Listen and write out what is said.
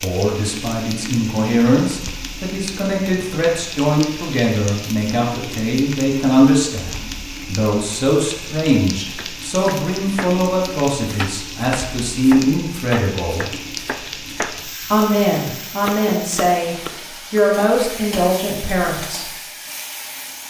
or despite its incoherence, that its connected threads joined together make up a tale they can understand, though so strange, so brimful of atrocities as to seem incredible. Amen, amen, say your most indulgent parents.